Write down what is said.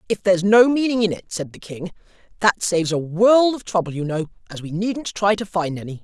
"If there's no meaning in it," said the king, "that saves a world of trouble, you know, as we needn't try to find any."